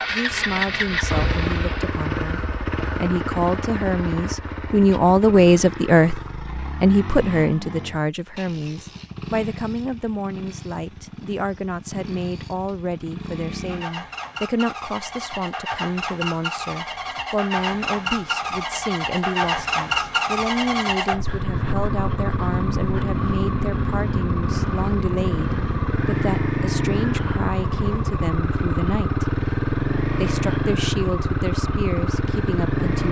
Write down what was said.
He smiled to himself when he looked upon her, and he called to Hermes, who knew all the ways of the earth, and he put her into the charge of Hermes. By the coming of the morning's light, the Argonauts had made all ready for their sailing. They could not cross the swamp to come to the monster, for man or beast would sink and be lost in it. The Lemnian maidens would have held out their arms and would have made their partings long delayed, but that a strange cry came to them through the night. They struck their shields with their spears, keeping up continual